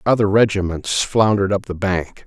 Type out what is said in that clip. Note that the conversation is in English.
Other regiments floundered up the bank.